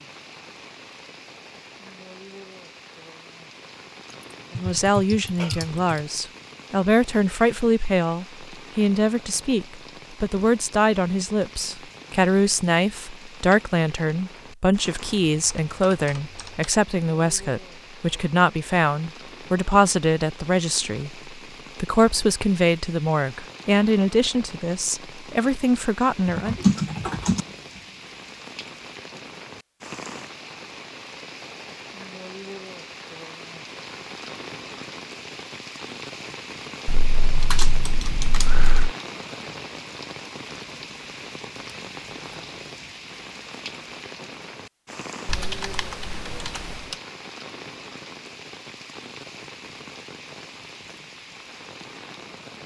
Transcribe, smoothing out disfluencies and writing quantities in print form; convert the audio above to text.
Mademoiselle Eugenie Danglars. Albert turned frightfully pale. He endeavored to speak, but the words died on his lips. Caderousse knife, dark lantern, bunch of keys, and clothing, excepting the waistcoat, which could not be found, were deposited at the registry. The corpse was conveyed to the morgue, and in addition to this, everything forgotten or